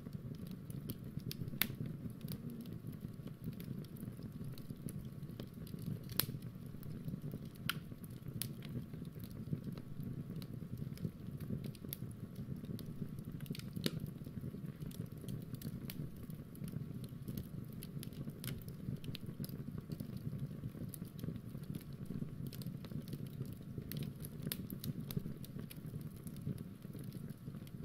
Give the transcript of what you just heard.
(no speech)